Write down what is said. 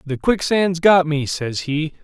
"The quicksands got me," says he.